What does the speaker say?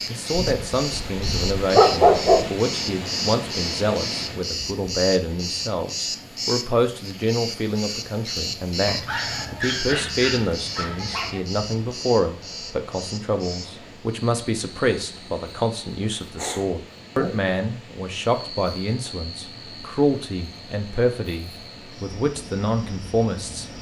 He saw that some schemes of innovation, for which he had once been zealous, whether good or bad in themselves, were opposed to the general feeling of the country, and that, if he persevered in those schemes, he had nothing before him but constant troubles, which must be suppressed by the constant use of the sword. The man was shocked by the insolence, cruelty, and perfidy with which the nonconformists